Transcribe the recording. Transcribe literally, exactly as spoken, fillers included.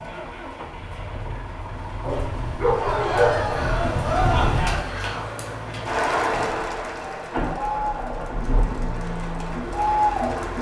(no speech)